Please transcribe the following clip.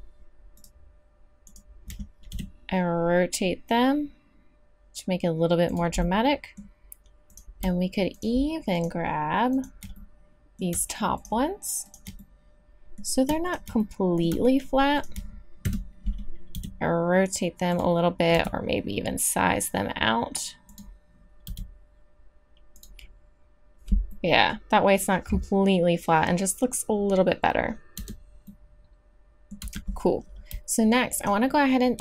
and rotate them to make it a little bit more dramatic. And we could even grab these top ones so they're not completely flat. Or rotate them a little bit, or maybe even size them out. Yeah, that way it's not completely flat and just looks a little bit better. Cool. So next, I want to go ahead and